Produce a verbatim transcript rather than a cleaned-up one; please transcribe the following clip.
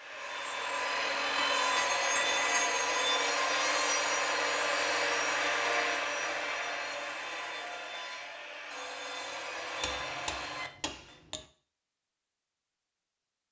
(no speech)